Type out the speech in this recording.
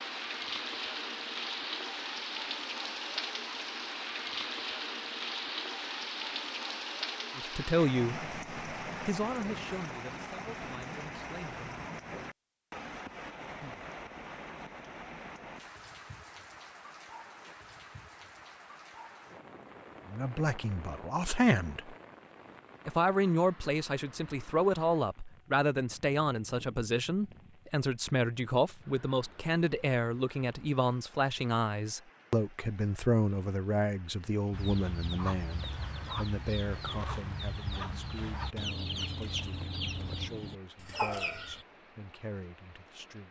To tell you, His Honor has shown me them several times and explained them. A blacking bottle, offhand. If I were in your place, I should simply throw it all up, rather than stay on in such a position, answered Smerdukov, with the most candid air, looking at Ivan's flashing eyes. The cloak had been thrown over the rags of the old woman and the man, and the bare coffin having been screwed down was hoisted on the shoulders of the bearers and carried into the street.